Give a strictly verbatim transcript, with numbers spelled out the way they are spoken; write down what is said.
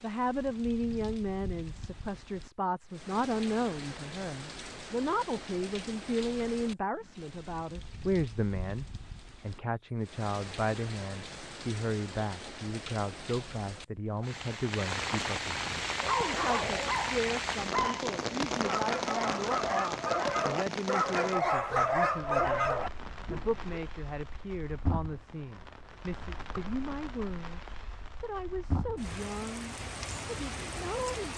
The habit of meeting young men in sequestered spots was not unknown to her. The novelty was in feeling any embarrassment about it. "Where's the man?" And catching the child by the hand, he hurried back through the crowd so fast that he almost had to run to keep up with him. "I like to swear some people are easy right on your arm." The regimental races had recently been held. The bookmaker had appeared upon the scene. "Missus Give you my word that I was so young. I didn't know